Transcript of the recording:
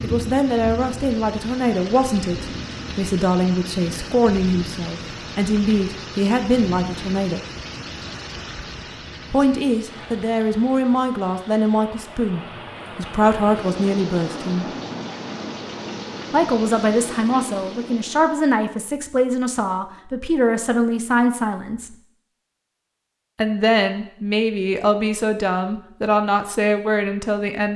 "It was then that I rushed in like a tornado, wasn't it?" Mr. Darling would say, scorning himself, and indeed he had been like a tornado. Point is that there is more in my glass than in Michael's spoon. His proud heart was nearly bursting. Michael was up by this time also, looking as sharp as a knife with 6 blades and a saw, but Peter suddenly signed silence. "And then, maybe, I'll be so dumb that I'll not say a word until the end